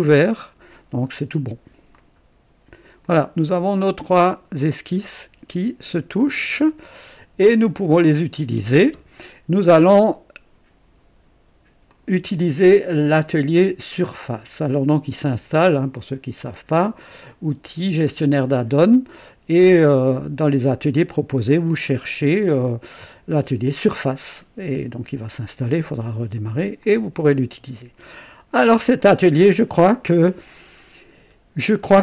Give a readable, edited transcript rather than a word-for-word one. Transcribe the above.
ouvert, donc c'est tout bon. Voilà, nous avons nos 3 esquisses qui se touchent et nous pouvons les utiliser. Nous allons utiliser l'atelier surface. Alors donc il s'installe, pour ceux qui ne savent pas, outil gestionnaire d'add-on, et dans les ateliers proposés, vous cherchez l'atelier surface. Et donc il va s'installer, il faudra redémarrer et vous pourrez l'utiliser. Alors cet atelier, je crois que